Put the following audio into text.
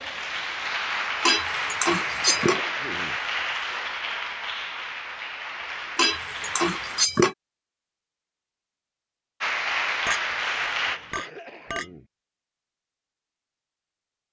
(no speech)